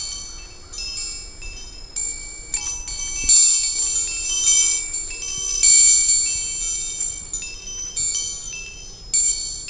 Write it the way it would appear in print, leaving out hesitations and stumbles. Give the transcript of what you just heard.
(no speech)